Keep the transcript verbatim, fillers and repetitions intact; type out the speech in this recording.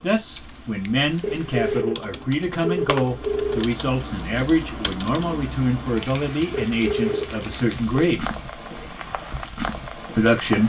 Thus, when men in capital are free to come and go, the results in average or normal return for ability and agents of a certain grade. Production